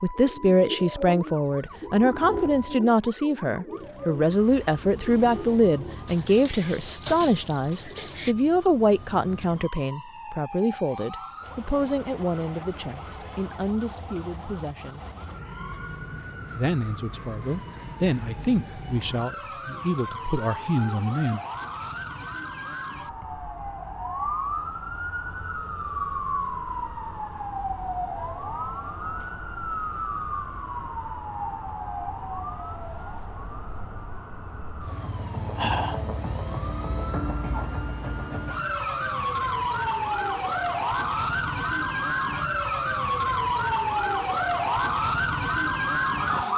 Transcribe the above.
With this spirit, she sprang forward, and her confidence did not deceive her. Her resolute effort threw back the lid and gave to her astonished eyes the view of a white cotton counterpane, properly folded, reposing at one end of the chest, in undisputed possession. "Then," answered Spargo, "then I think we shall be able to put our hands on the man."